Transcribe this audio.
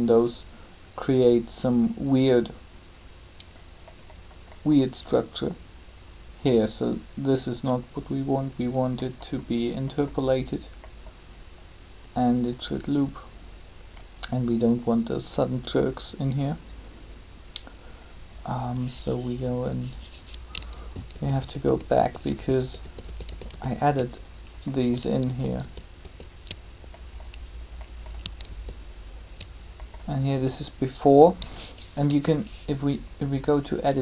Windows create some weird structure here. So this is not what we want. We want it to be interpolated and it should loop, and we don't want those sudden jerks in here. So we go and we have to go back because I added these in here. And here this is before, and you can, if we go to edit